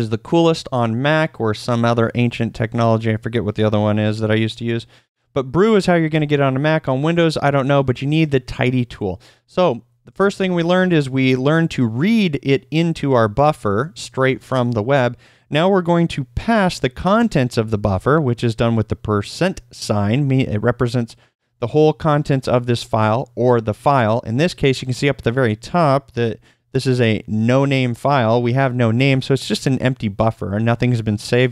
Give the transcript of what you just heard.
is the coolest on Mac or some other ancient technology. I forget what the other one is that I used to use. But Brew is how you're going to get it on a Mac. On Windows, I don't know, but you need the tidy tool. So the first thing we learned is we learned to read it into our buffer straight from the web. Now we're going to pass the contents of the buffer, which is done with the %sign. It represents the whole contents of this file or the file. In this case, you can see up at the very top that this is a no-name file. We have no name, so it's just an empty buffer and nothing's been saved.